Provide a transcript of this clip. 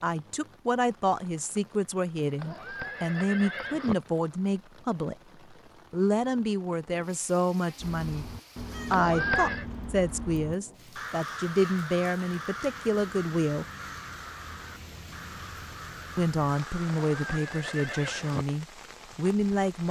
I took what I thought his secrets were hidden, and then he couldn't afford to make public. Let him be worth ever so much money. I thought, said Squeers, that you didn't bear him any particular goodwill. Went on, putting away the paper she had just shown me. Women like